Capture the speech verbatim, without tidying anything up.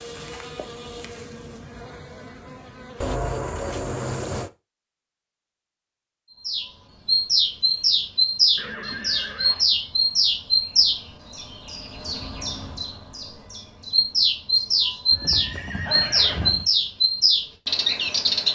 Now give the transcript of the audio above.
(no speech)